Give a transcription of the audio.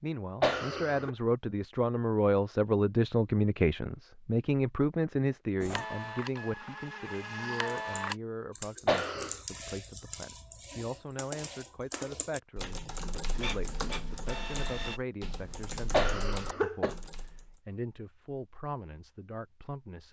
Meanwhile, Mr. Adams wrote to the Astronomer Royal several additional communications, making improvements in his theory and giving what he considered nearer and nearer approximations for the place of the planet. He also now answered quite satisfactorily, but too late, the question about the radius vector sent to him months before. And into full prominence the dark plumpness